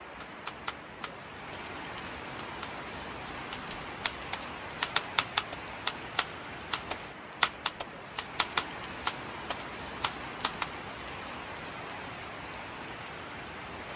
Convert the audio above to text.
(no speech)